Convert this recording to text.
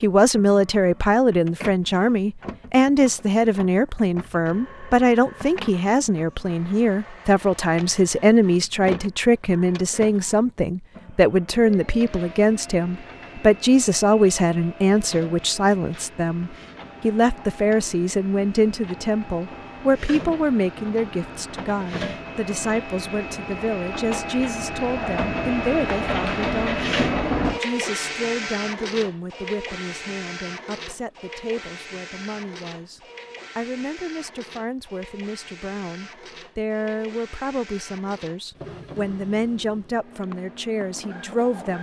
He was a military pilot in the French Army and is the head of an airplane firm, but I don't think he has an airplane here. Several times his enemies tried to trick him into saying something that would turn the people against him, but Jesus always had an answer which silenced them. He left the Pharisees and went into the temple, where people were making their gifts to God. The disciples went to the village as Jesus told them, and there they found a donkey. Jesus strode down the room with the whip in his hand and upset the tables where the money was. I remember Mr. Farnsworth and Mr. Brown. There were probably some others. When the men jumped up from their chairs, he drove them